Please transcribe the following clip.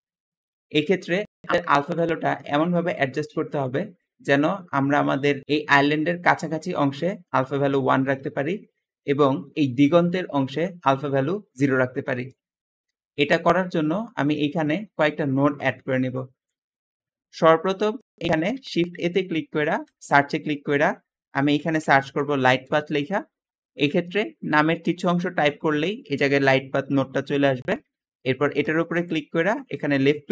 এই ক্ষেত্রে আলফা ভ্যালুটা এমনভাবে অ্যাডজাস্ট করতে হবে যেন আমরা আমাদের এই আইল্যান্ডের কাছাকাছি অংশে আলফা ভ্যালু 1 রাখতে পারি এবং এই দিগন্তের অংশে আলফা ভ্যালু 0 রাখতে পারি। এটা করার জন্য আমি এইখানে কয়েকটা নোড অ্যাড করে নেব। সর্বপ্রথম এখানে শিফট এ তে ক্লিক করে সার্চে ক্লিক করে আমি এখানে সার্চ করব লাইট পাথ লেখা। এই ক্ষেত্রে নামের কিছু অংশ টাইপ করলেই এই জায়গায় লাইট পাথ নোডটা চলে আসবে। এরপর এটার উপরে ক্লিক করে এখানে লেফট